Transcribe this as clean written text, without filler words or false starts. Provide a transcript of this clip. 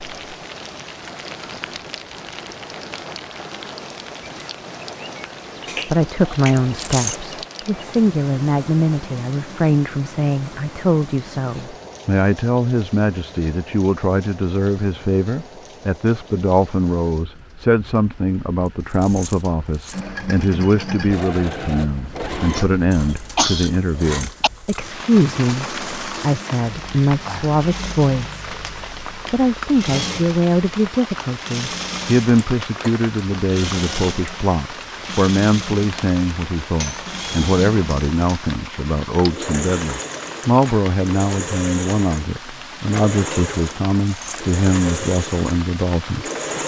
But I took my own steps. With singular magnanimity I refrained from saying, "I told you so." "May I tell His Majesty that you will try to deserve his favor?" At this Godolphin rose, said something about the trammels of office and his wish to be released from them, and put an end to the interview. "Excuse me," I said in my suavest voice, "but I think I see a way out of your difficulty." He had been persecuted in the days of the Popish plot for manfully saying what he thought, and what everybody now thinks about Oates and Bedlam. Marlborough had now attained one object, an object which was common to him with Russell and Godolphin.